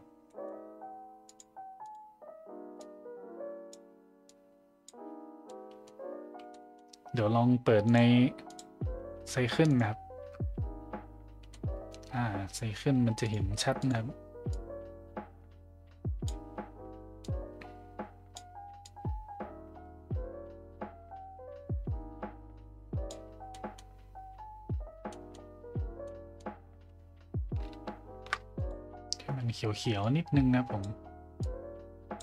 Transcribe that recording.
เดี๋ยวลองเปิดในไซเคิลนะครับไซเคิลมันจะเห็นชัดนะครับมันเขียวๆนิดนึงนะผม